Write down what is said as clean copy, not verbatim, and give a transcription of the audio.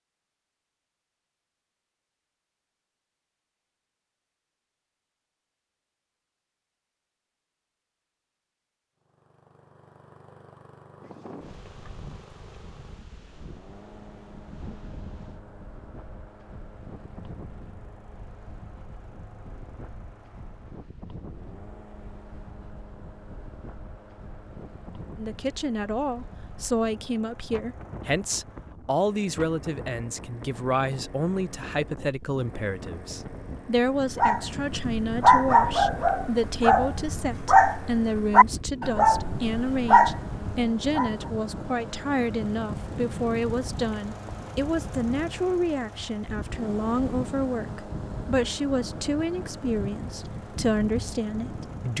the kitchen at all, so I came up here. Hence, all these relative ends can give rise only to hypothetical imperatives. There was extra china to wash, the table to set, and the rooms to dust and arrange, and Janet was quite tired enough before it was done. It was the natural reaction after long overwork, but she was too inexperienced to understand it.